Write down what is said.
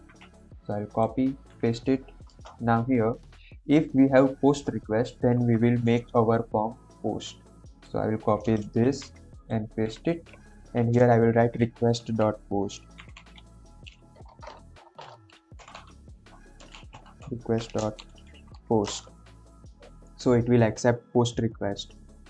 So I'll copy, paste it. Now here, if we have post request, then we will make our form post. So I will copy this and paste it, and here I will write request.post. Request.post. So it will accept post request.